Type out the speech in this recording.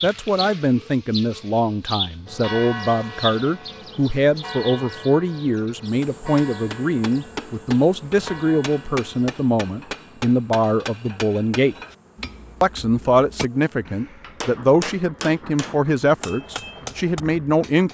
"That's what I've been thinking this long time," said old Bob Carter, who had for over 40 years made a point of agreeing with the most disagreeable person at the moment in the bar of the Bull and Gate. Flexen thought it significant that though she had thanked him for his efforts, she had made no inquiry